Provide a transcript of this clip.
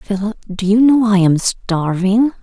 Philip, do you know I am starving?